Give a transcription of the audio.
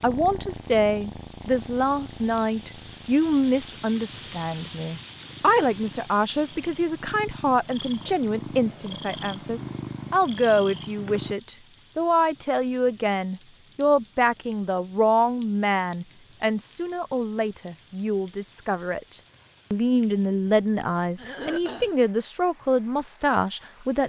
I want to say, this last night, you misunderstand me. I like Mr. Ashurst because he has a kind heart and some genuine instincts, I answered. I'll go if you wish it. Though I tell you again, you're backing the wrong man, and sooner or later you'll discover it. He gleamed in the leaden eyes, and he fingered the straw-colored mustache with that